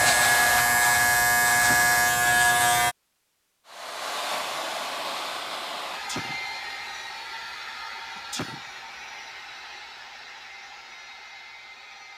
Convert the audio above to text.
(no speech)